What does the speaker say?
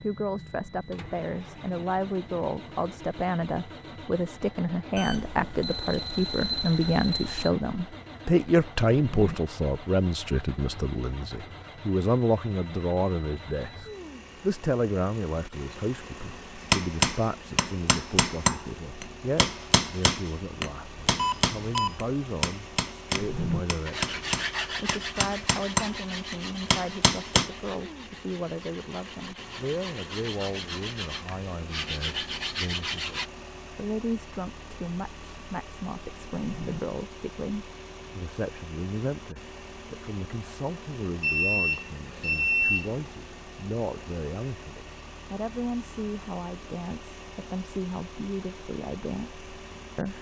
Two girls dressed up as bears, and a lively girl called Stepanida, with a stick in her hand, acted the part of keeper and began to show them. "Take your time, Postlethorpe," remonstrated Mr. Lindsay, who was unlocking a drawer in his desk. "This telegram you left with his housekeeper will be dispatched as soon as the post office is off." "Yes," there she was at last, coming bows on, straight in my direction. It described how a gentleman came and tried his luck with the girls to see whether they would love him. There, in a grey-walled room with a high iron bed, Jane was. "The lady's drunk too much," Max Moth explained to the girls, giggling. The reception room was empty, but from the consulting room beyond came some two voices, not very amicable. "Let everyone see how I dance. Let them see how beautifully I dance."